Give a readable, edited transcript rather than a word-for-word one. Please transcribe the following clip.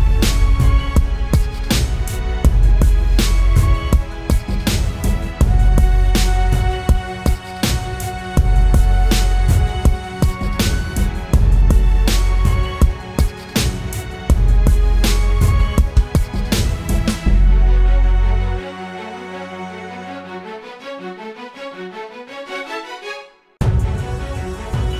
(no speech)